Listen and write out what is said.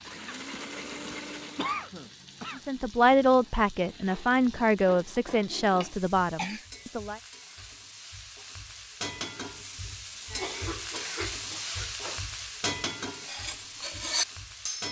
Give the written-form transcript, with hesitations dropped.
He sent the blighted old packet and a fine cargo of 6-inch shells to the bottom.